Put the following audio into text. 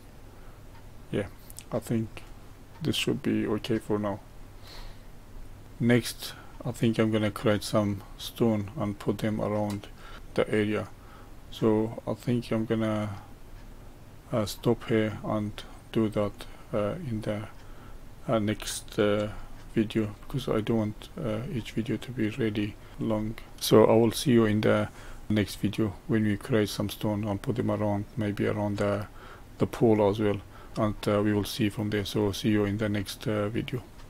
Yeah, I think this should be okay for now. Next, I think I'm gonna create some stone and put them around the area. So I think I'm gonna stop here and do that in the next video, because I don't want each video to be really long. So I will see you in the next video when we create some stone and put them around, maybe around the pool as well, and we will see from there. So see you in the next video.